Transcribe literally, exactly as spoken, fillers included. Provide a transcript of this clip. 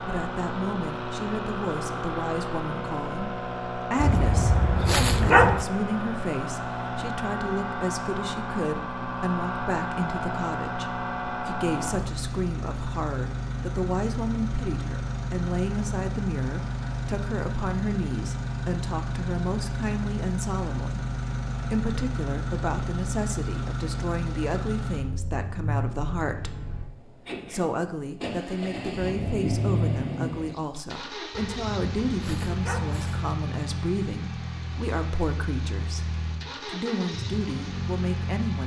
But at that moment, she heard the voice of the wise woman calling, "Agnes!" And, smoothing her face, she tried to look as good as she could and walked back into the cottage. She gave such a scream of horror that the wise woman pitied her, and laying aside the mirror, took her upon her knees and talked to her most kindly and solemnly, in particular about the necessity of destroying the ugly things that come out of the heart, so ugly that they make the very face over them ugly also, until our duty becomes to us common as breathing. We are poor creatures. To do one's duty will make anyone